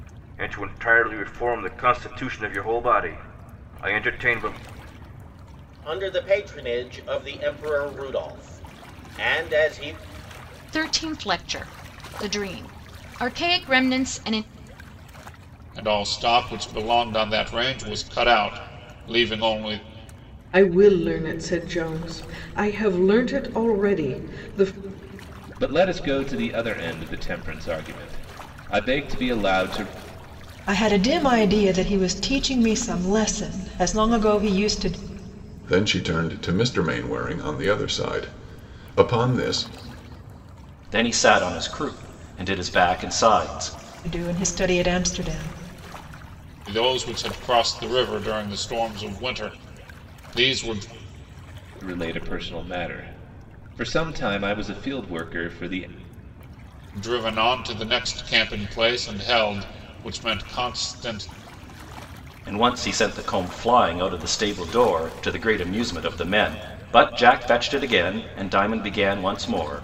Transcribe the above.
and to entirely reform the constitution of your whole body. I entertain them under the patronage of the Emperor Rudolph, and as he... 13th Lecture, The Dream. Archaic remnants and all stock which belonged on that range was cut out, leaving only... I will learn it, said Jones. I have learnt it already. But let us go to the other end of the temperance argument. I beg to be allowed to... I had a dim idea that he was teaching me some lesson, as long ago he used to... Then she turned to Mr. Mainwaring on the other side. Upon this... Then he sat on his croup, and did his back and sides. To do in his study at Amsterdam. Those which had crossed the river during the storms of winter. These were... Relate a personal matter. For some time I was a field worker for the... Driven on to the next camping place and held, which meant constant... And once he sent the comb flying out of the stable door, to the great amusement of the men. But Jack fetched it again, and Diamond began once more.